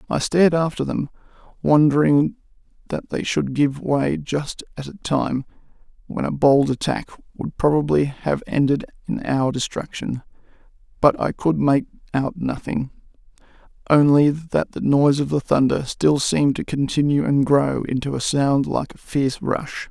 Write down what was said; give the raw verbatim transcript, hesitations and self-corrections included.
I stared after them, wondering that they should give way just at a time when a bold attack would probably have ended in our destruction. But I could make out nothing, only that the noise of the thunder still seemed to continue and grow into a sound like a fierce rush.